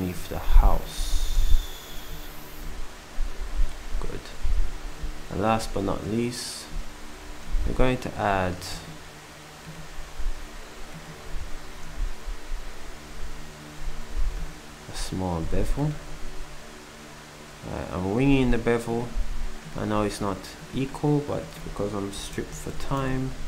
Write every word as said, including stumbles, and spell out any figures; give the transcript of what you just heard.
Leave the house. Good. And last but not least, we're going to add a small bevel. Uh, I'm winging the bevel. I know it's not equal, but because I'm stripped for time,